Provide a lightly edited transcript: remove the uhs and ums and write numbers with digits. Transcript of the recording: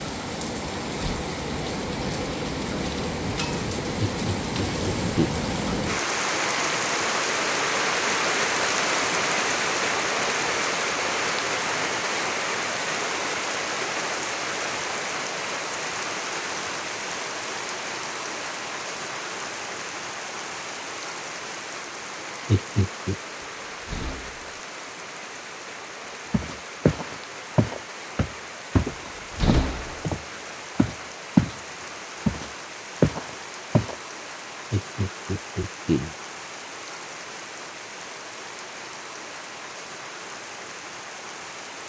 (no speech)